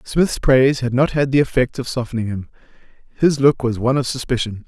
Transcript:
Smith's praise had not had the effect of softening him. His look was one of suspicion.